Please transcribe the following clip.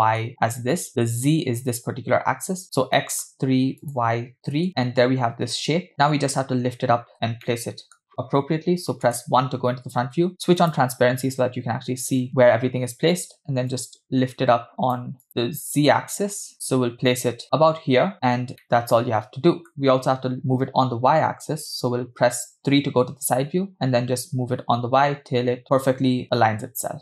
y as this. The z is this particular axis. So x3, y3, and there we have this shape. Now we just have to lift it up and place it appropriately. So press 1 to go into the front view, switch on transparency so that you can actually see where everything is placed, and then just lift it up on the z-axis. So we'll place it about here, and that's all you have to do. We also have to move it on the y-axis. So we'll press 3 to go to the side view, and then just move it on the y till it perfectly aligns itself.